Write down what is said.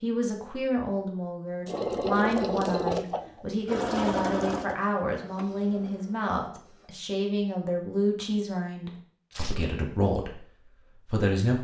He was a queer old Mulgar, blind one-eyed, but he could stand idly for hours, mumbling in his mouth, a shaving of their blue cheese rind. Forget it abroad, for there is no